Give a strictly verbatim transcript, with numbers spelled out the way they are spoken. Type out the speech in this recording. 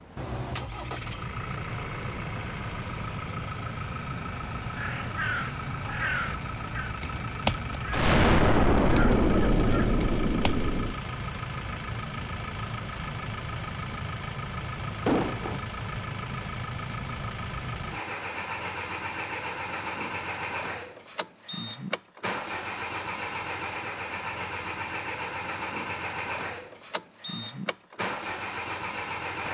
(no speech)